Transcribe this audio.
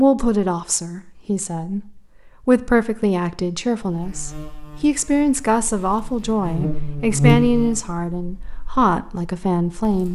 "We'll put it off, sir," he said, with perfectly acted cheerfulness. He experienced gusts of awful joy, expanding in his heart and hot like a fan flame.